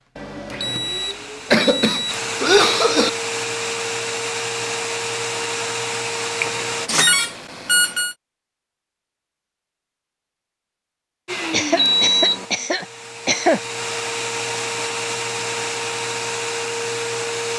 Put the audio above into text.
(no speech)